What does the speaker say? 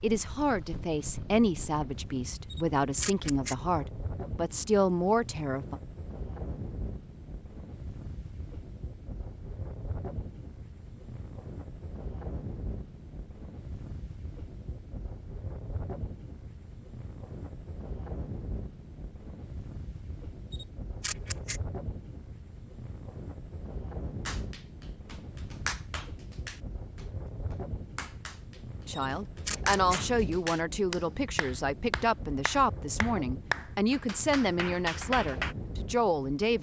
It is hard to face any savage beast without a sinking of the heart, but still more terrifying. Child, and I'll show you 1 or 2 little pictures I picked up in the shop this morning, and you can send them in your next letter to Joel and David.